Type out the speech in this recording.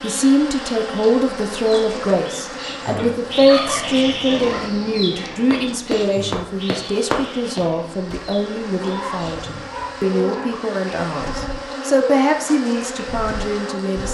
He seemed to take hold of the throne of grace, and with a faith strengthened and renewed, drew inspiration for his desperate resolve from the only living fountain, between your people and ours. So perhaps he needs to ponder into medicine.